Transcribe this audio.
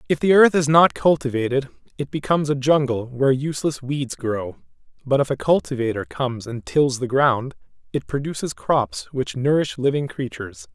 If the earth is not cultivated, it becomes a jungle where useless weeds grow. But if a cultivator comes and tills the ground, it produces crops which nourish living creatures.